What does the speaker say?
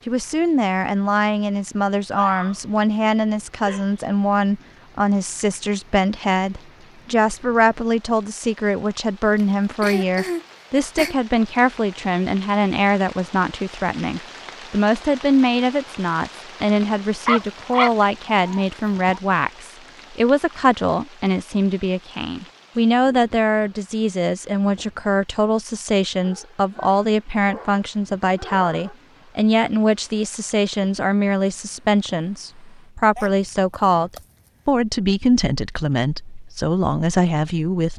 He was soon there, and lying in his mother's arms, one hand on his cousin's and one on his sister's bent head. Jasper rapidly told the secret which had burdened him for a year. This stick had been carefully trimmed and had an air that was not too threatening. The most had been made of its knots, and it had received a coral-like head made from red wax. It was a cudgel, and it seemed to be a cane. We know that there are diseases in which occur total cessations of all the apparent functions of vitality, and yet in which these cessations are merely suspensions, properly so called. For to be contented, Clement, so long as I have you with